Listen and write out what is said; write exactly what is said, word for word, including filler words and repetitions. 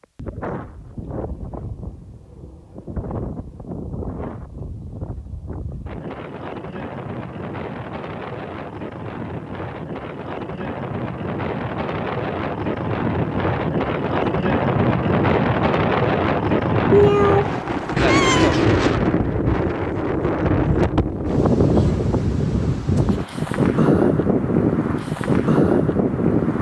(no speech)